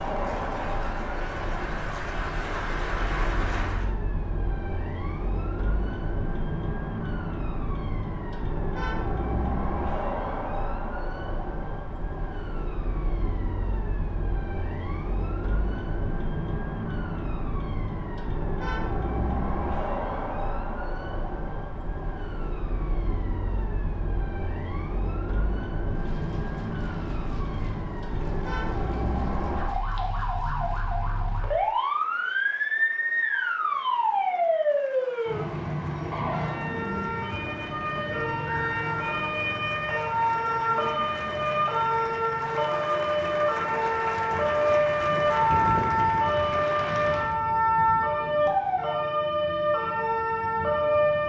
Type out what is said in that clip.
(no speech)